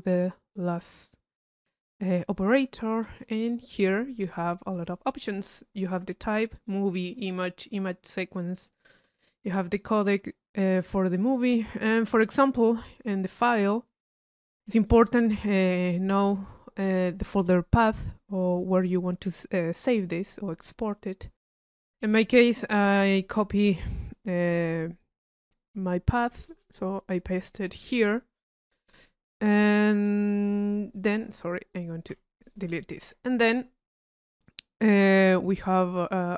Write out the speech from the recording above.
the last operator, and here you have a lot of options. You have the type, movie, image sequence. You have the codec for the movie, and for example, in the file, it's important know the folder path or where you want to save this or export it. In my case, I copy my path, so I paste it here, and then, sorry, I'm going to delete this, and then we have